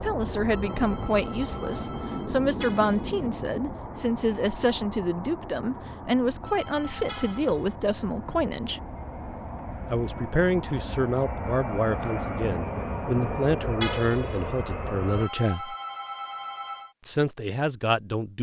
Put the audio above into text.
Palliser had become quite useless, so Mr. Bonteen said, since his accession to the dukedom, and was quite unfit to deal with decimal coinage. I was preparing to surmount the barbed wire fence again, when the planter returned and halted for another chat. Since they has got don't do